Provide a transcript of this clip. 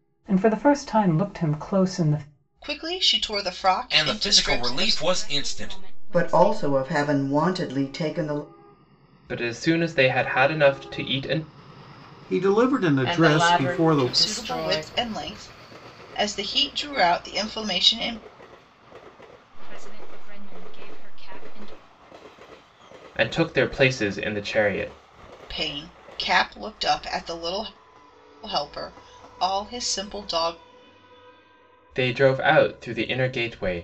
and for the first time looked him close in the... Quickly she tore the frock, and the physical relief was instant. But also of having wantedly taken the... But as soon as they had had enough to eat and... He delivered an address before the... suitable width and length. As the heat drew out the inflammation and... President Brennan gave her cap and took their places in the chariot. Pain. Cap looked up at the little helper, all his simple dog. They drove out through the inner gateway,